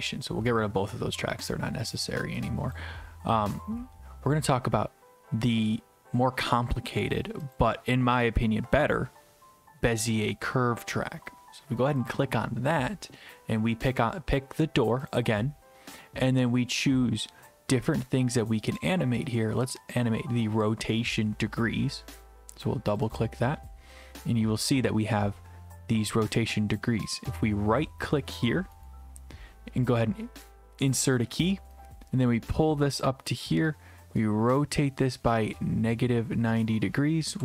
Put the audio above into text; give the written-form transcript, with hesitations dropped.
So we'll get rid of both of those tracks. They're not necessary anymore. We're going to talk about the more complicated, but in my opinion, better Bezier curve track. So we go ahead and click on that, and we pick the door again, and then we choose different things that we can animate here. Let's animate the rotation degrees. So we'll double click that, and you will see that we have these rotation degrees. If we right click here and go ahead and insert a key, and then we pull this up to here, we rotate this by -90 degrees.